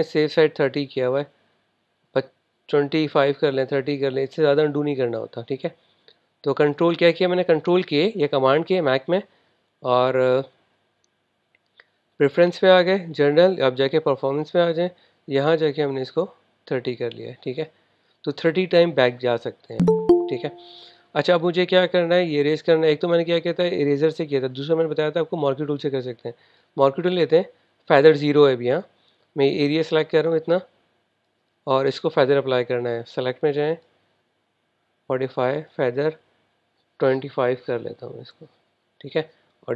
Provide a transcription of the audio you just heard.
Safe side 30 किया हुआ है, 25 कर लें, 30 कर लें, इससे ज़्यादा अनडू नहीं करना होता, ठीक है। तो कंट्रोल क्या किया मैंने, कंट्रोल किए ये कमांड किए मैक में और प्रेफरेंस पे आ गए, जनरल, अब जाके परफॉर्मेंस में आ जाएं, यहाँ जाके हमने इसको 30 कर लिया है, ठीक है। तो 30 टाइम बैक जा सकते हैं, ठीक है। अच्छा अब मुझे क्या करना है, ये इरेज करना है। एक तो मैंने क्या किया था, इरेजर से किया था, दूसरा मैंने बताया था आपको मार्की टूल से कर सकते हैं। मार्की टूल लेते हैं, फैदर 0 है अभी, यहाँ मैं एरिया सेलेक्ट कर रहा हूँ इतना और इसको फैदर अप्लाई करना है। सेलेक्ट में जाएँ, मॉडिफाई फैदर 25 कर लेता हूँ इसको, ठीक है।